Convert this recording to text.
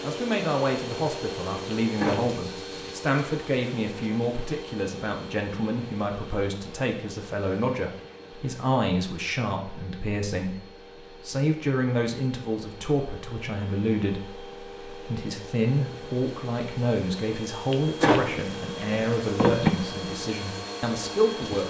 As we made our way to the hospital after leaving Malvern, Stamford gave me a few more particulars about the gentleman whom I proposed to take as a fellow lodger. His eyes were sharp and piercing, save during those intervals of torpor to which I have alluded, and his thin, hawk-like nose gave his whole expression an air of alertness and decision. I am a skilful workman